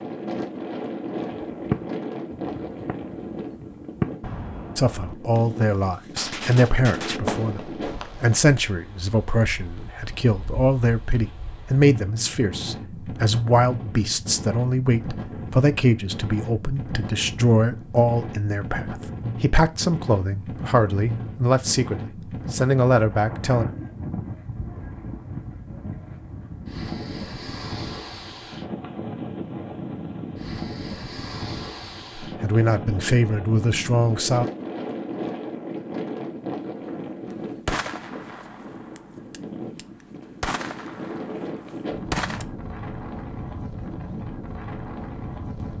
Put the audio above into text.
Suffer all their lives, and their parents before them, and centuries of oppression had killed all their pity, and made them as fierce as wild beasts that only wait for their cages to be opened to destroy all in their path. He packed some clothing, hurriedly, and left secretly, sending a letter back telling had we not been favored with a strong south,